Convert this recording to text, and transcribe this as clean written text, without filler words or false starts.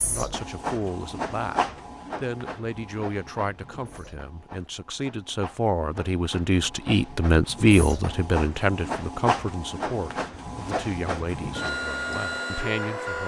not such a fool as that. Then Lady Julia tried to comfort him, and succeeded so far that he was induced to eat the minced veal that had been intended for the comfort and support of the two young ladies who were well. Companion for her